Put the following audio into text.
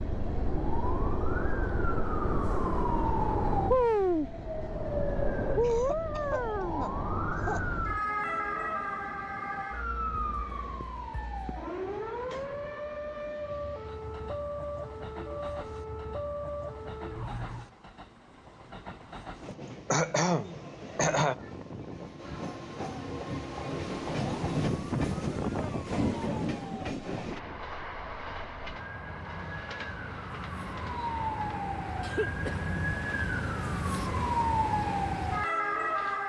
(no speech)